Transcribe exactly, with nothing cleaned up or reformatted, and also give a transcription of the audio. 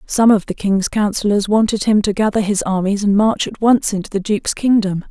Some of the king's councillors wanted him to gather his armies and march at once into the duke's kingdom,